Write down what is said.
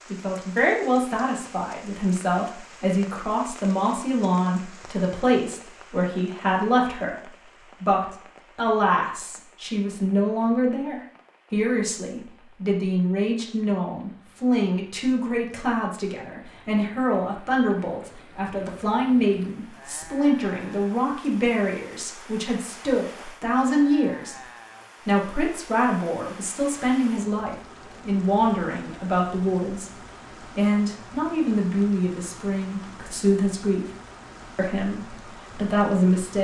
He felt very well satisfied with himself as he crossed the mossy lawn to the place where he had left her. But, alas, she was no longer there. Furiously did the enraged gnome fling 2 great clouds together and hurl a thunderbolt after the flying maiden, splintering the rocky barriers which had stood 1,000 years. Now Prince Radabor was still spending his life in wandering about the woods, and not even the beauty of the spring could soothe his grief for him. But that was a mistake.